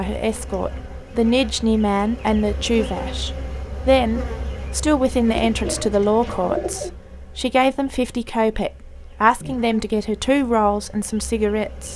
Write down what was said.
her escort, the Nijni man and the Chuvash. Then, still within the entrance to the law courts, she gave them 50 kopek, asking them to get her 2 rolls and some cigarettes.